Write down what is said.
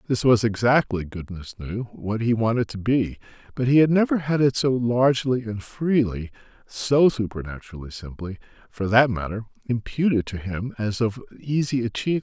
This was exactly, goodness knew, what he wanted to be, but he had never had it so largely and freely, so supernaturally simply, for that matter, imputed to him as of easy achievement.